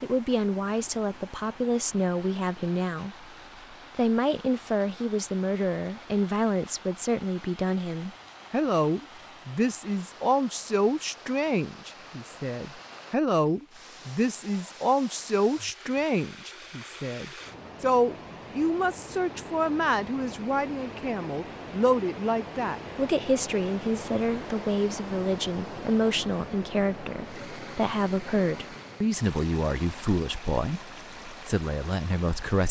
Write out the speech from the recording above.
it would be unwise to let the populace know we have him now. They might infer he was the murderer, and violence would certainly be done him." "Hello, this is all so strange," he said. "Hello, this is all so strange," he said. "So you must search for a man who is riding a camel loaded like that." Look at history and consider the waves of religion, emotional and character, that have occurred. "Reasonable you are, you foolish boy," said Layla in her most caressing